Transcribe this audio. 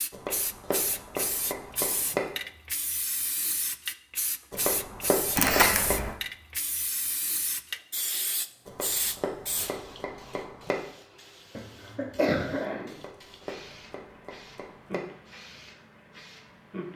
(no speech)